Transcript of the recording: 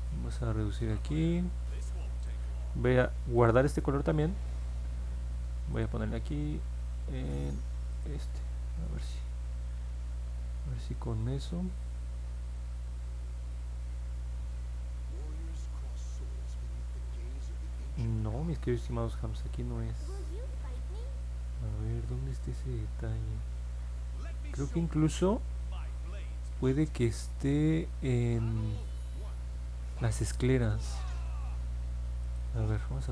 Vamos a reducir aquí. Voy a guardar este color también. Voy a ponerle aquí en este. A ver si con eso. No, mis queridos estimados hams, aquí no es. A ver, ¿dónde está ese detalle? Creo que incluso puede que esté en las escleras. A ver, vamos a